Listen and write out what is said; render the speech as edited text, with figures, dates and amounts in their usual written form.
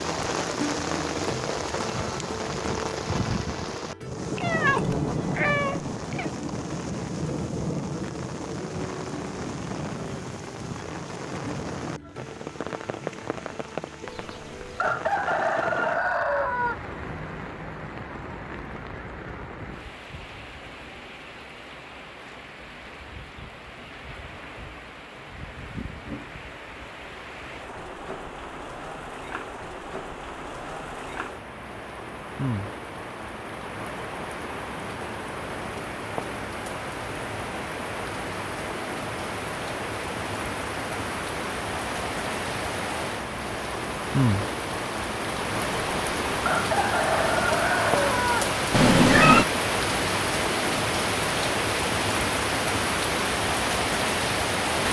(no speech)